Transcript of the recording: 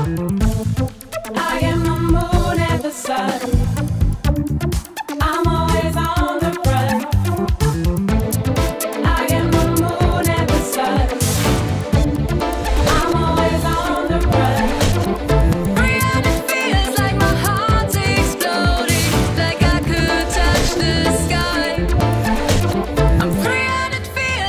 I am the moon and the sun. I'm always on the run. I am the moon and the sun. I'm always on the run. Freedom, it feels like my heart's exploding, like I could touch the sky. I'm free and it feels